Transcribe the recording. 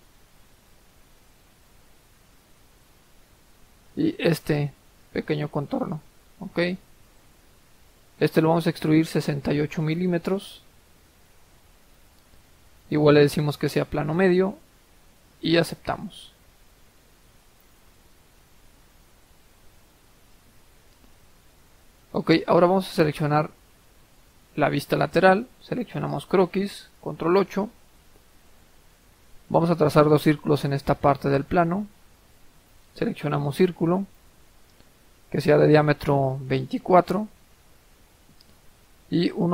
y este pequeño contorno. Ok, este lo vamos a extruir 68 milímetros. Igual le decimos que sea plano medio y aceptamos. Ok, ahora vamos a seleccionar la vista lateral. Seleccionamos croquis, control 8. Vamos a trazar 2 círculos en esta parte del plano. Seleccionamos círculo que sea de diámetro 24 y uno